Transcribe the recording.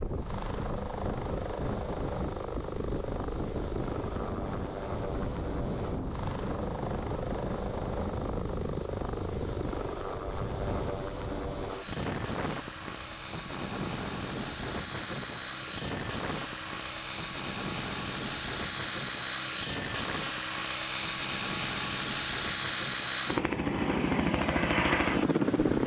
(no speech)